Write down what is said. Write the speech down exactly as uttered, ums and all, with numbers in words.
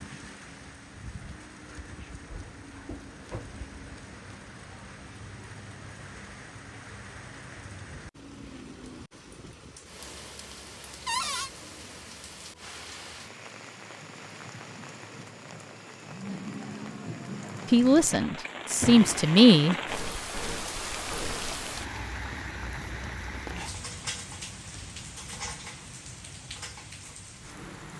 He listened, seems to me.